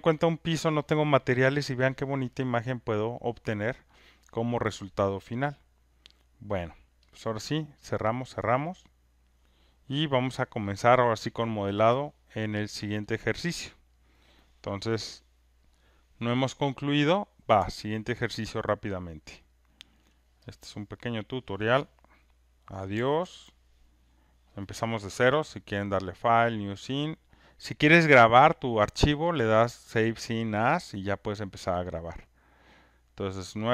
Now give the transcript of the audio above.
cuenta un piso, no tengo materiales y vean qué bonita imagen puedo obtener como resultado final. Bueno, pues ahora sí, cerramos y vamos a comenzar ahora sí con modelado en el siguiente ejercicio. Entonces, no hemos concluido. Siguiente ejercicio rápidamente. Este es un pequeño tutorial. Adiós. Empezamos de cero. Si quieren darle File, New Scene. Si quieres grabar tu archivo, le das Save Scene As y ya puedes empezar a grabar. Entonces,